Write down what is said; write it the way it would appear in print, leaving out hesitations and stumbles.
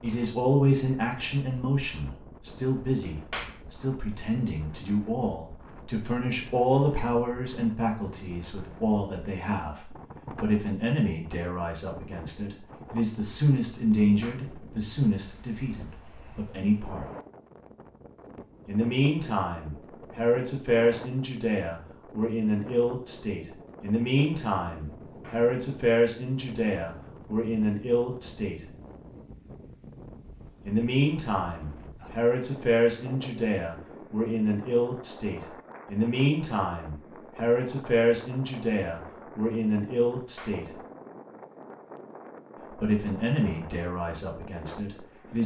It is always in action and motion, still busy, still pretending to do all, to furnish all the powers and faculties with all that they have. But if an enemy dare rise up against it, it is the soonest endangered, the soonest defeated, of any part. In the meantime, Herod's affairs in Judea were in an ill state. In the meantime, Herod's affairs in Judea were in an ill state. In the meantime, Herod's affairs in Judea were in an ill state. In the meantime, Herod's affairs in Judea were in an ill state. But if an enemy dare rise up against it,